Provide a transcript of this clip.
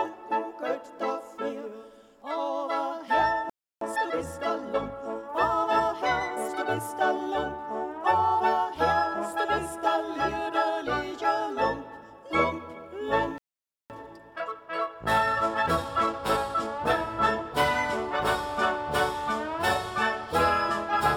(no speech)